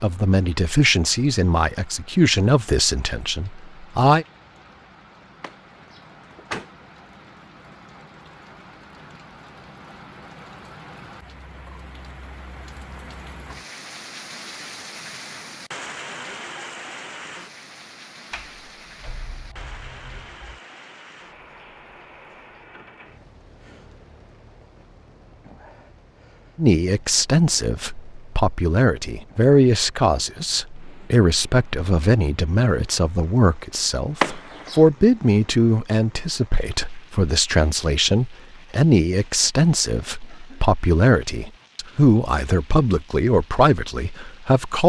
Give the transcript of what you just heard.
of the many deficiencies in my execution of this intention, I extensive popularity, various causes, irrespective of any demerits of the work itself, forbid me to anticipate for this translation any extensive popularity, who either publicly or privately have called